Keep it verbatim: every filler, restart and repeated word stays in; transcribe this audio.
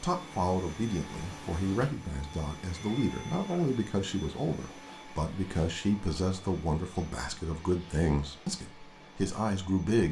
Tuck followed obediently, for he recognized Dot as the leader, not only because she was older, but because she possessed the wonderful basket of good things. His eyes grew big